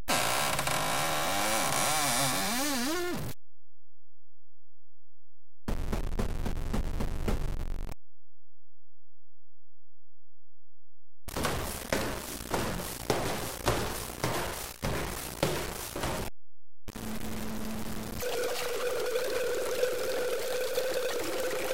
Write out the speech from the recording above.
(no speech)